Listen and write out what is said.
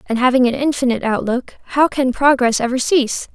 And having an infinite outlook, how can progress ever cease?